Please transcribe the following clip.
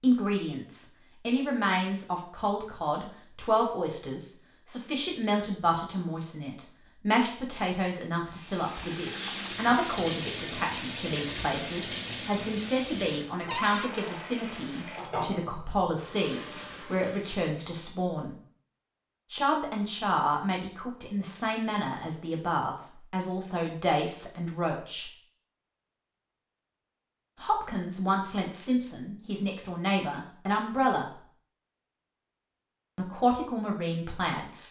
Ingredients: any remains of cold cod, 12 oysters, sufficient melted butter to moisten it, mashed potatoes enough to fill up the dish. Another cause of its attachment to these places has been said to be on account of the vicinity to the Coppola Seas, where it returns to spawn. Chub and char may be cooked in the same manner as the above, as also dace and roach. Hopkins once lent Simpson, his next-door neighbour, an umbrella. Aquatic or marine plants.